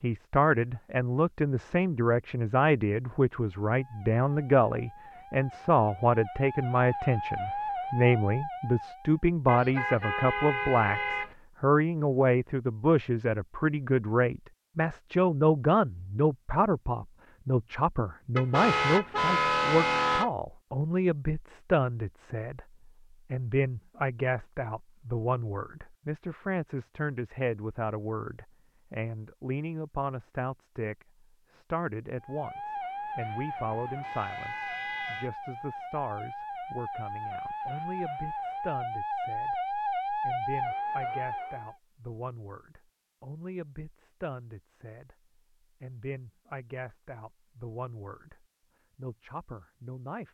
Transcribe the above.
He started and looked in the same direction as I did, which was right down the gully, and saw what had taken my attention, namely, the stooping bodies of a couple of blacks hurrying away through the bushes at a pretty good rate. "Mass Joe no gun, no powder pop, no chopper, no knife, no fight work tall. Only a bit stunned," it said. And then I gasped out the one word. Mr. Francis turned his head without a word, and, leaning upon a stout stick, started at once, and we followed in silence, just as the stars were coming out. "Only a bit stunned," it said, and then I gasped out the one word. "Only a bit stunned," it said, and then I gasped out the one word. "No chopper, no knife,